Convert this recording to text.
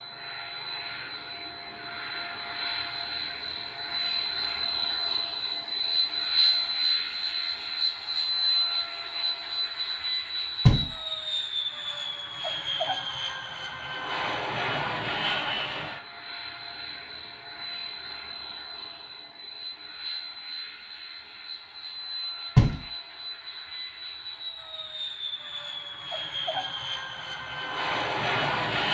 (no speech)